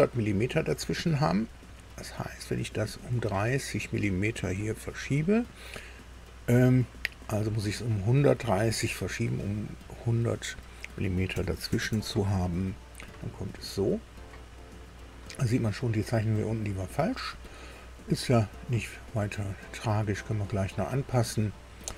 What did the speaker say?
mm dazwischen haben. Das heißt, wenn ich das um 30 mm hier verschiebe, also muss ich es um 130 verschieben, um 100 mm dazwischen zu haben, dann kommt es so. Da sieht man schon, die Zeichnung hier unten, die war falsch. Ist ja nicht weiter tragisch, können wir gleich noch anpassen.